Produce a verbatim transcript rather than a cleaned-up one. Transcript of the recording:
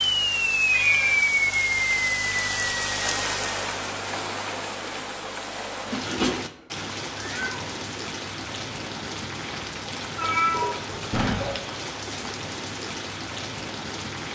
(no speech)